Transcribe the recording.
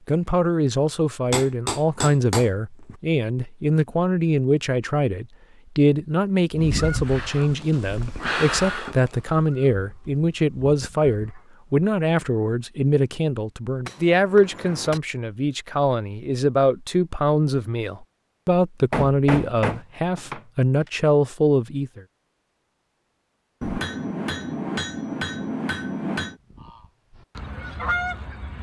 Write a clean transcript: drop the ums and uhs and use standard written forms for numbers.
Gunpowder is also fired in all kinds of air, and, in the quantity in which I tried it, did not make any sensible change in them, except that the common air in which it was fired would not afterwards admit a candle to burn. The average consumption of each colony is about 2 pounds of meal, about the quantity of half a nutshell full of ether.